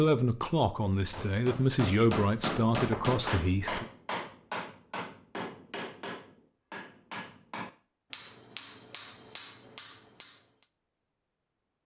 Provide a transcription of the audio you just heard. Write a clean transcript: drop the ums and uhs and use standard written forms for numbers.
11 o'clock on this day that Mrs. Yeobright started across the heath.